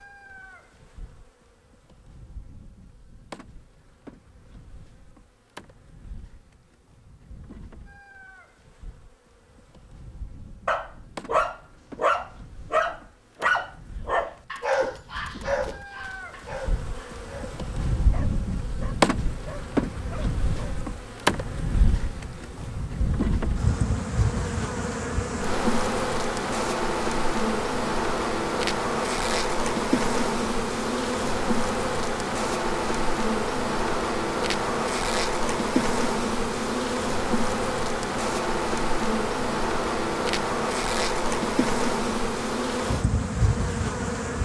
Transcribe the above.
(no speech)